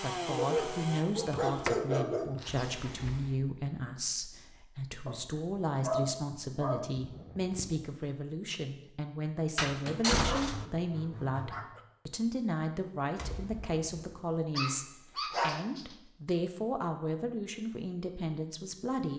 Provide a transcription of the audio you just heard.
But God, who knows the hearts of men, will judge between you and us, at whose door lies the responsibility. Men speak of revolution, and when they say revolution, they mean blood. Britain denied the right in the case of the colonies, and therefore our revolution for independence was bloody.